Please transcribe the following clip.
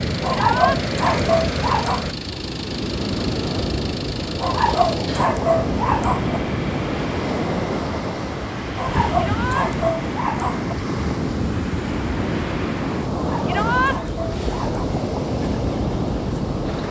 Get on!